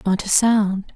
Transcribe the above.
or to sound.